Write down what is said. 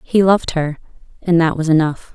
He loved her, and that was enough.